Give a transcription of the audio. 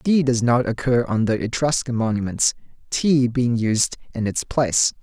D does not occur on the Etruscan monuments, T being used in its place.